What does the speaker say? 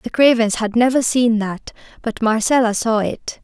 The Cravens had never seen that, but Marcella saw it.